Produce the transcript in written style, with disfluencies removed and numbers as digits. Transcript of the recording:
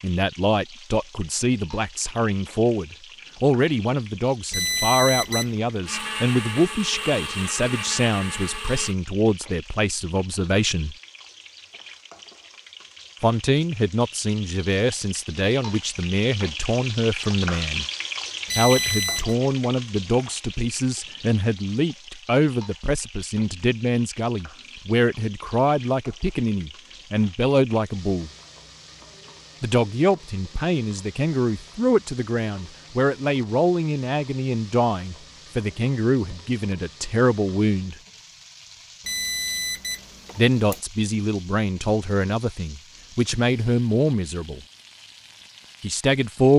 In that light, Dot could see the blacks hurrying forward. Already one of the dogs had far outrun the others, and with wolfish gait and savage sounds was pressing towards their place of observation. Fantine had not seen Javert since the day on which the mare had torn her from the man. How it had torn one of the dogs to pieces and had leaped over the precipice into Dead Man's Gully, where it had cried like a pickaninny and bellowed like a bull. The dog yelped in pain as the kangaroo threw it to the ground, where it lay rolling in agony and dying, for the kangaroo had given it a terrible wound. Then Dot's busy little brain told her another thing, which made her more miserable. He staggered forward